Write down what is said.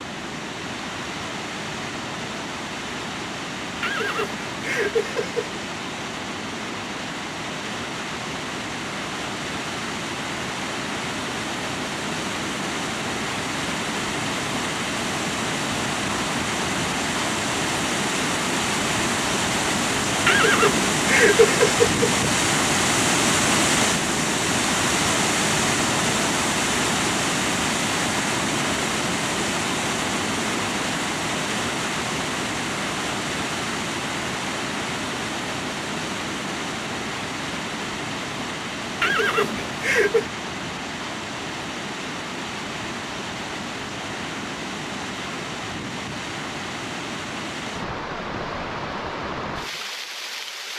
(no speech)